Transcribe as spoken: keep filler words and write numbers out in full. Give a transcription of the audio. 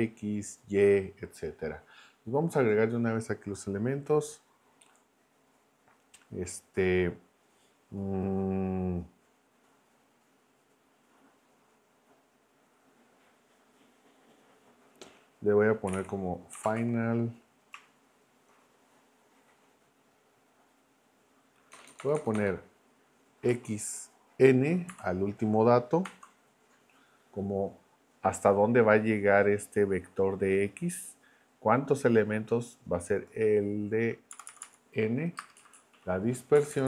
X, Y, etcétera. Pues vamos a agregar de una vez aquí los elementos. Este... Mmm, le voy a poner como final. Voy a poner xn al último dato, como hasta dónde va a llegar este vector de x, cuántos elementos va a ser el de n, la dispersión